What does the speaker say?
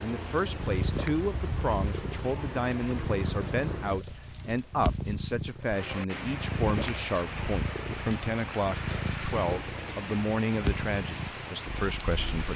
In the first place, 2 of the prongs which hold the diamond in place are bent out and up in such a fashion that each forms a sharp point. From 10 o'clock to 12 of the morning of the tragedy, was the first question put